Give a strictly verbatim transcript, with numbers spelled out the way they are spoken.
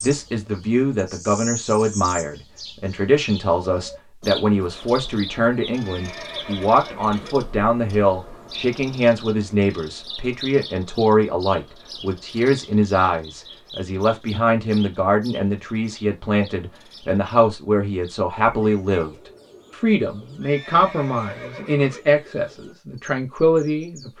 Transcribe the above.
This is the view that the governor so admired, and tradition tells us that when he was forced to return to England, he walked on foot down the hill, shaking hands with his neighbors, patriot and Tory alike, with tears in his eyes, as he left behind him the garden and the trees he had planted, and the house where he had so happily lived. Freedom may compromise in its excesses the tranquility, the